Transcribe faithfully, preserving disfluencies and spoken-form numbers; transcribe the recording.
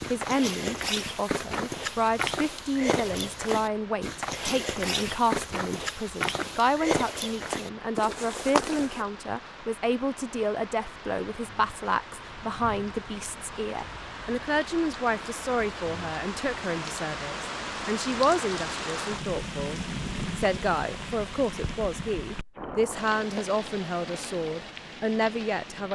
His enemy, Duke Otto, bribed fifteen villains to lie in wait, take him and cast him into prison. Guy went out to meet him and after a fearful encounter was able to deal a death blow with his battle axe behind the beast's ear. And the clergyman's wife was sorry for her and took her into service. And she was industrious and thoughtful, said Guy, for of course it was he. This hand has often held a sword, and never yet have